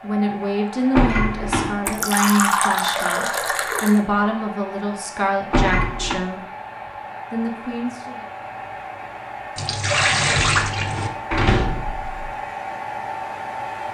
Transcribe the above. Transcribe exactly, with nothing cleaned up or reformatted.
when it waved in the wind, a scarlet lining flashed out, and the bottom of a little scarlet jacket showed. Then the queen stood up.